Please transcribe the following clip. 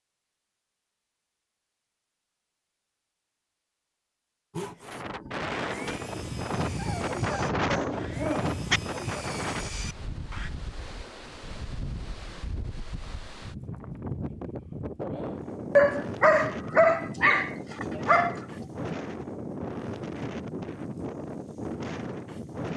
(no speech)